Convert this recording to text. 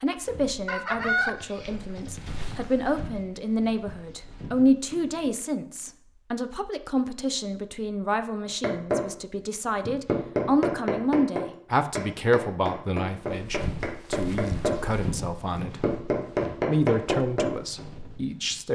An exhibition of agricultural implements had been opened in the neighbourhood only 2 days since, and a public competition between rival machines was to be decided on the coming Monday. I have to be careful about the knife edge. Too easy to cut himself on it. Neither turned to us. Each